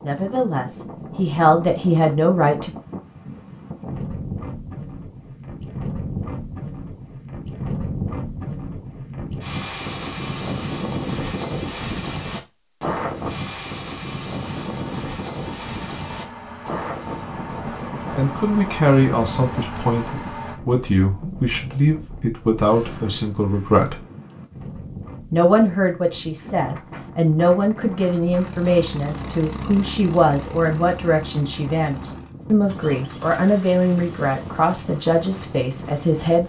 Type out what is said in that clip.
Nevertheless, he held that he had no right to And could we carry our selfish point with you, we should leave it without a single regret. No one heard what she said, and no one could give any information as to who she was or in what direction she vanished. A spasm of grief or unavailing regret crossed the judge's face as his head